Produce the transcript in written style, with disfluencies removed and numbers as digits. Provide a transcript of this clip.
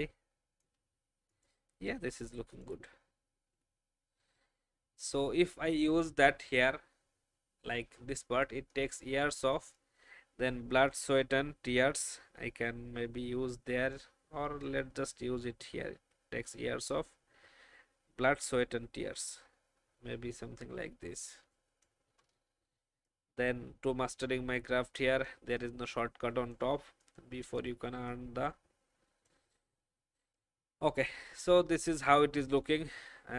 Yeah, this is looking good. So if I use that here, like this part, it takes years of, then blood, sweat and tears I can maybe use there, or let's just use it here. It takes years of blood, sweat and tears, maybe something like this. Then to mastering my craft here, there is no shortcut on top before you can earn the. Okay, so this is how it is looking.